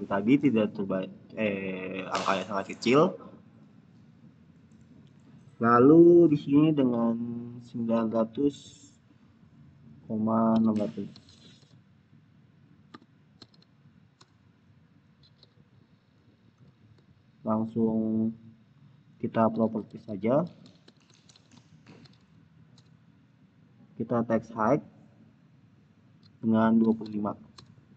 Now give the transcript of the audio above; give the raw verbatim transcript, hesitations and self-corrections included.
tadi tidak terba eh angkanya sangat kecil. Lalu di sini dengan sembilan ratus koma enam ratus. Langsung kita properti saja. Kita text height dengan dua puluh lima.